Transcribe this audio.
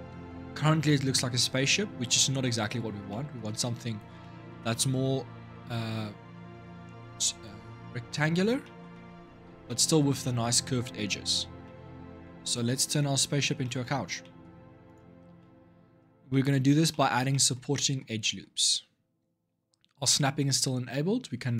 Currently it looks like a spaceship, which is not exactly what we want. We want something that's more rectangular, but still with the nice curved edges. So let's turn our spaceship into a couch. We're going to do this by adding supporting edge loops. Our snapping is still enabled. We can